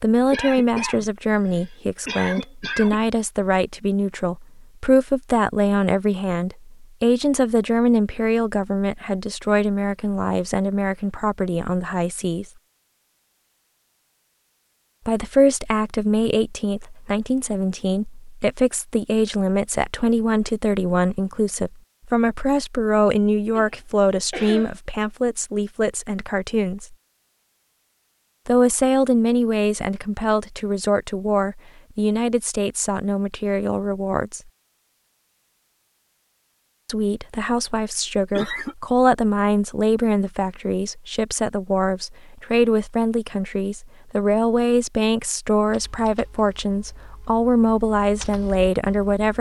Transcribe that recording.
"The military masters of Germany," he exclaimed, "denied us the right to be neutral. Proof of that lay on every hand. Agents of the German imperial government had destroyed American lives and American property on the high seas." By the first act of May 18, 1917, it fixed the age limits at 21 to 31 inclusive. From a press bureau in New York flowed a stream of pamphlets, leaflets, and cartoons. Though assailed in many ways and compelled to resort to war, the United States sought no material rewards. Wheat, the housewife's sugar, coal at the mines, labor in the factories, ships at the wharves, trade with friendly countries, the railways, banks, stores, private fortunes, all were mobilized and laid under whatever